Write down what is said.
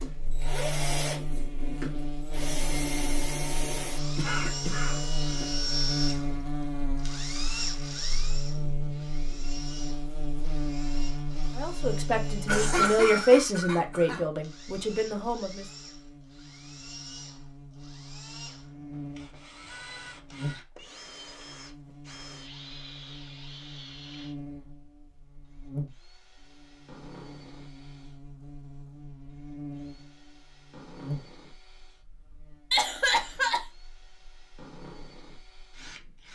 I also expected to meet familiar faces in that great building, which had been the home of Miss...